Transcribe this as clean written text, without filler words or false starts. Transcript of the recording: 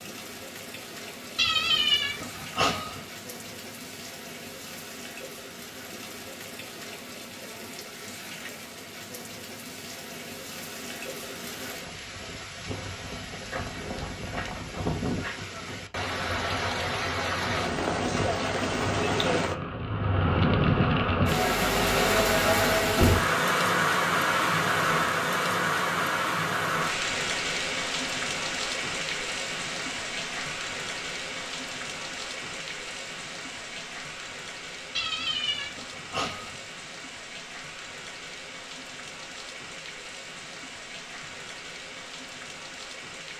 (no speech)